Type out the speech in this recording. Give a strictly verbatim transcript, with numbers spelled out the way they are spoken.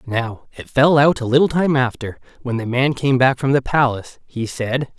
Now, it fell out a little time after, when the man came back from the palace, he said,